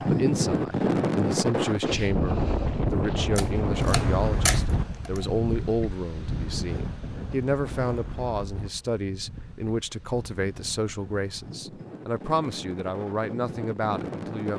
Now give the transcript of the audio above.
But inside, in the sumptuous chamber of the rich young English archaeologist, there was only old Rome to be seen. He had never found a pause in his studies in which to cultivate the social graces, and I promise you that I will write nothing about it until you have